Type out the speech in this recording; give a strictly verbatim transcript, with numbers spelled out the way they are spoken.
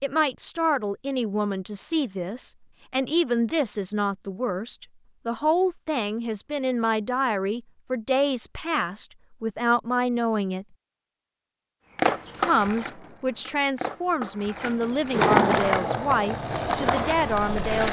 It might startle any woman to see this, and even this is not the worst. The whole thing has been in my diary for days past without my knowing it. Comes, which transforms me from the living Armadale's wife to the dead Armadale's